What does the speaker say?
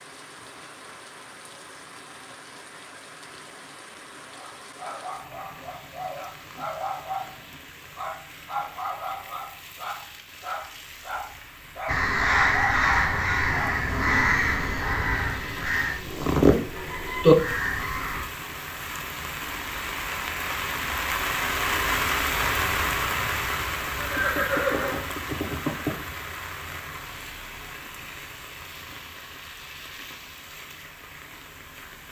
Tuh.